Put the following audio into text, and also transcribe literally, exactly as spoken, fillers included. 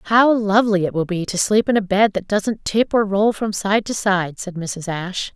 "How lovely it will be to sleep in a bed that doesn't tip or roll from side to side," said Missus Ash.